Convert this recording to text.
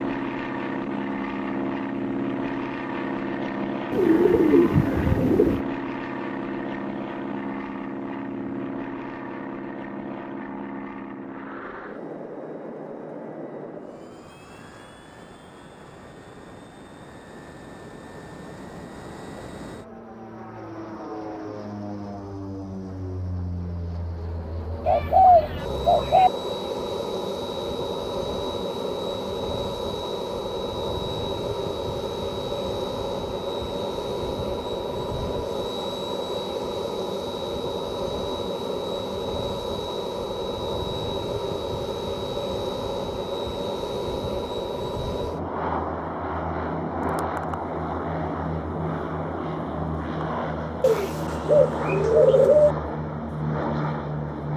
(no speech)